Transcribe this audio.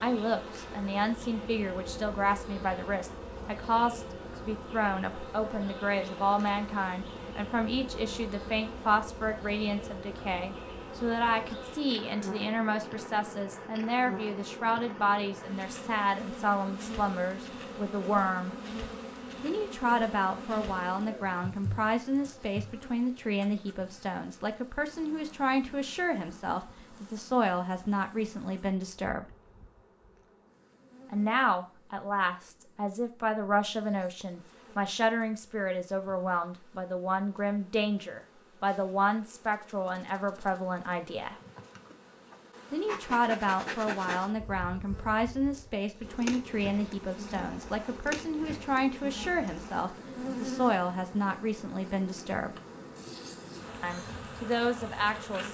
I looked, and the unseen figure which still grasped me by the wrist had caused to be thrown open the graves of all mankind, and from each issued the faint phosphoric radiance of decay, so that I could see into the innermost recesses, and there view the shrouded bodies in their sad and solemn slumbers with the worm. Then you trod about for a while on the ground comprised in the space between the tree and the heap of stones, like a person who is trying to assure himself that the soil has not recently been disturbed. And now, at last, as if by the rush of an ocean, my shuddering spirit is overwhelmed by the one grim danger, by the one spectral and ever-prevalent idea. Then you trod about for a while on the ground comprised in the space between the tree and the heap of stones, like a person who is trying to assure himself that the soil has not recently been disturbed. To those of actual